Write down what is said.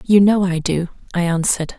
You know I do, I answered.